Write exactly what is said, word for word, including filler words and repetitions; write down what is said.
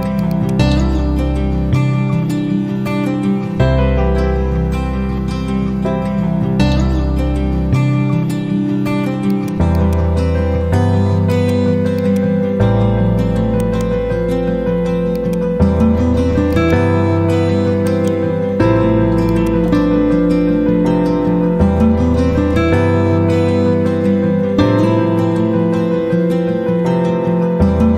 (no speech)